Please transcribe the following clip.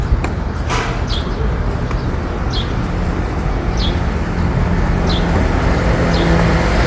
(no speech)